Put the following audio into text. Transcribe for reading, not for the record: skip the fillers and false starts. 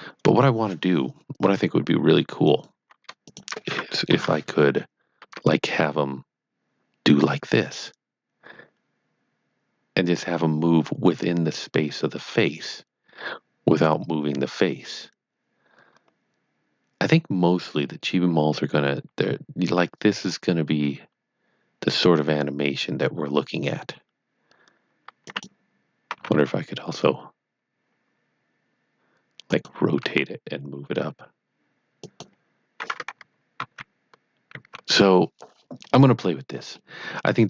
But what I want to do, what I think would be really cool, is if I could like have them do like this and just have them move within the space of the face without moving the face. I think mostly the Chibi Malls are going to, like, this is going to be the sort of animation that we're looking at. I wonder if I could also like rotate it and move it up. So I'm going to play with this. I think